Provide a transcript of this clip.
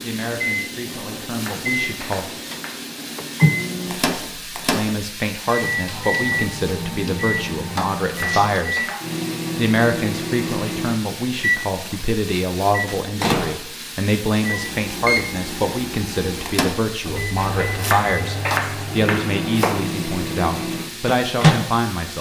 The Americans frequently term what we should call blame as faint-heartedness, what we consider to be the virtue of moderate desires. The Americans frequently term what we should call cupidity a laudable industry, and they blame as faint-heartedness what we consider to be the virtue of moderate desires. The others may easily be pointed out, but I shall confine myself